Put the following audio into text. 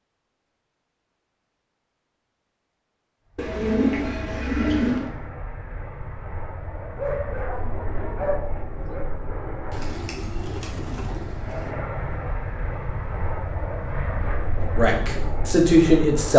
Constitution itself